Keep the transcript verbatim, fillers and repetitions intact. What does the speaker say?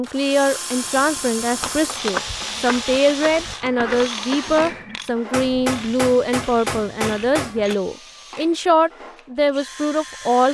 clear and transparent as crystal, some pale red and others deeper, some green, blue and purple and others yellow. In short, there was fruit of all